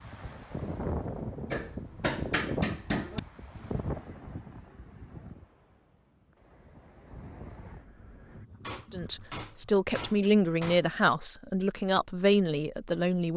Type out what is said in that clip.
Still kept me lingering near the house and looking up vainly at the lonely